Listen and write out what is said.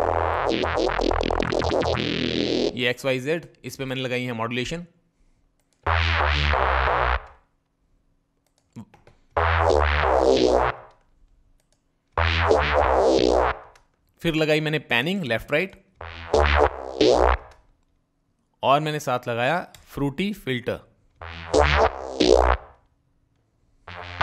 ये XYZ, इस पे मैंने लगाई है मॉड्यूलेशन। फिर लगाई मैंने पैनिंग लेफ्ट राइट, और मैंने साथ लगाया फ्रूटी फिल्टर।